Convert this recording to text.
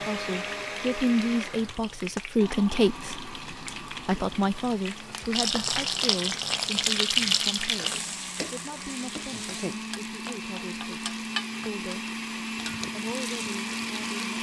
Also, give him these 8 boxes of fruit and cakes. I thought my father, who had been quite ill since we returned from Paris, would not be much better if he ate all those fruits, although I've already